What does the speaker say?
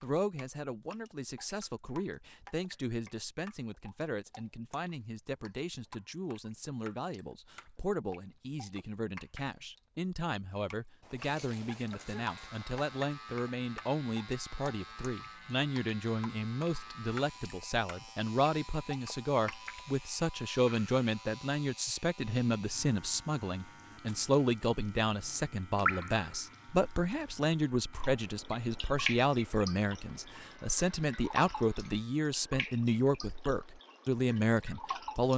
Grog has had a wonderfully successful career, thanks to his dispensing with Confederates and confining his depredations to jewels and similar valuables, portable and easy to convert into cash. In time, however, the gathering began to thin out, until at length there remained only this party of 3. Lanyard enjoying a most delectable salad, and Roddy puffing a cigar with such a show of enjoyment that Lanyard suspected him of the sin of smuggling, and slowly gulping down a second bottle of Bass. But perhaps Lanyard was prejudiced by his partiality for Americans, a sentiment the outgrowth of the years spent in New York with Burke. Really American, following